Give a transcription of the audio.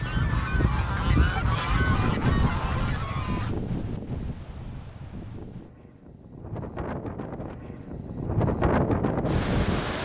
(no speech)